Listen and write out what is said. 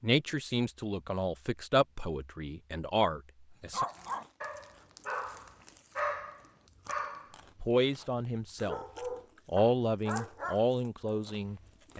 Nature seems to look on all fixed-up poetry and art as poised on himself, all-loving, all-enclosing,